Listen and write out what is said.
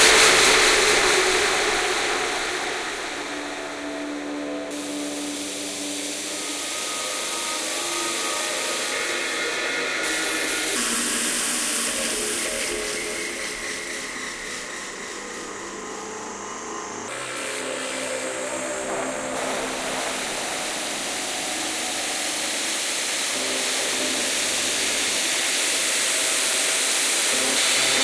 (no speech)